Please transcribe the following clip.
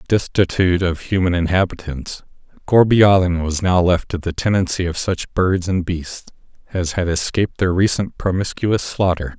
Destitute of human inhabitants, Gourbi Island was now left to the tenancy of such birds and beasts as had escaped their recent promiscuous slaughter.